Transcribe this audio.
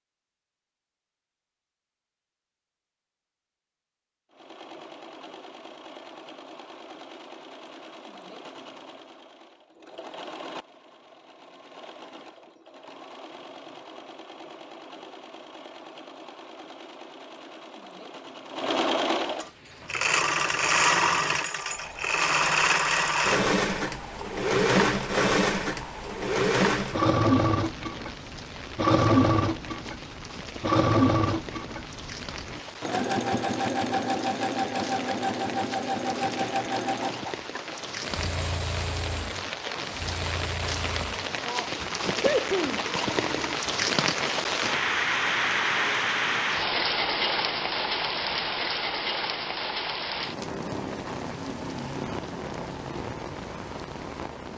(no speech)